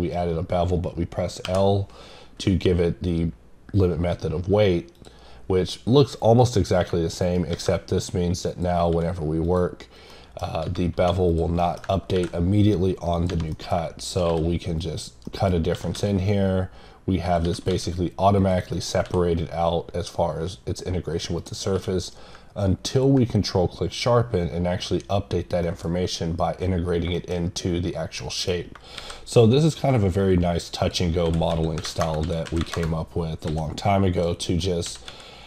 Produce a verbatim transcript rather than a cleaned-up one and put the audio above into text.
We added a bevel, but we press L to give it the limit method of weight, which looks almost exactly the same, except this means that now whenever we work, uh, the bevel will not update immediately on the new cut. So we can just cut a difference in here. We have this basically automatically separated out as far as its integration with the surface until we control click sharpen and actually update that information by integrating it into the actual shape. So this is kind of a very nice touch and go modeling style that we came up with a long time ago to just